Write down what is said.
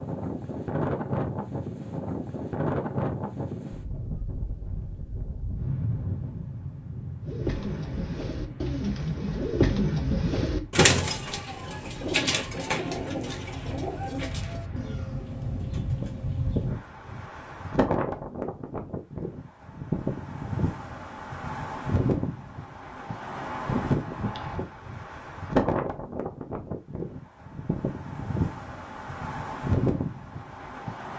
(no speech)